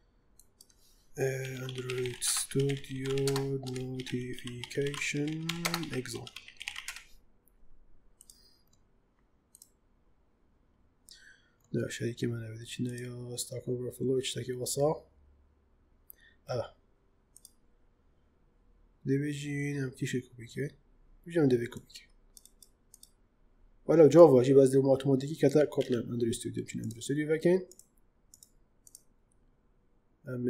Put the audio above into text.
Android Studio notification exile. لا شركة ما نبدأ كنا يا ستاك اوفرفلو اشتكي وصا دي بيجي نعم كيشي كوبيكي بيجي دي كوبيكي ولو جافا جي بس دي اوتوماتيكي كتا كوتلين اندرويد ستوديو كنا اندرويد ستوديو فاكين ام